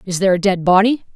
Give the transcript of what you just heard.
Is there a dead body?